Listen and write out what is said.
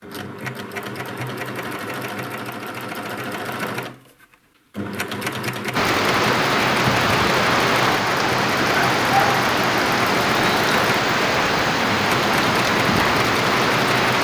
(no speech)